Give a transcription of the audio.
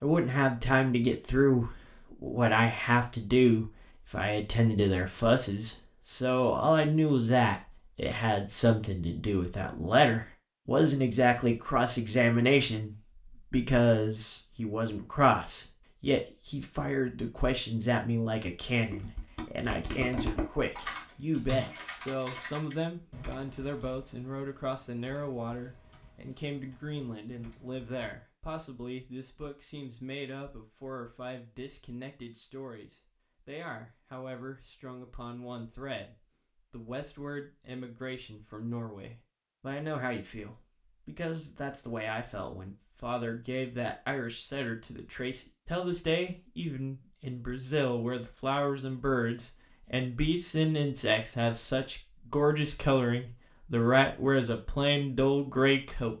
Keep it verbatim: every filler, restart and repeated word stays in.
I wouldn't have time to get through what I have to do if I attended to their fusses. So all I knew was that it had something to do with that letter. Wasn't exactly cross-examination, because he wasn't cross. Yet he fired the questions at me like a cannon, and I answered quick. You bet. So some of them got into their boats and rowed across the narrow water and came to Greenland and lived there. Possibly this book seems made up of four or five disconnected stories. They are, however, strung upon one thread, the westward emigration from Norway. But I know how you feel, because that's the way I felt when Father gave that Irish setter to the Tracy. Till this day, even in Brazil, where the flowers and birds and beasts and insects have such gorgeous coloring, the rat wears a plain dull gray coat.